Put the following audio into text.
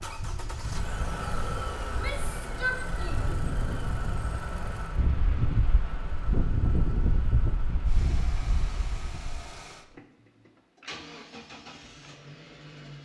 (no speech)